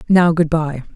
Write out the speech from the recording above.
Now goodbye.